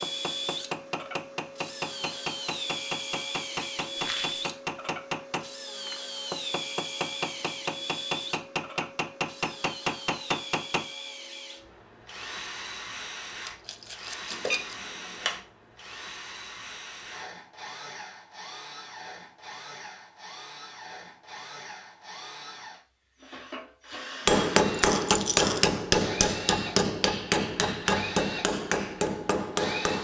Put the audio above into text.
(no speech)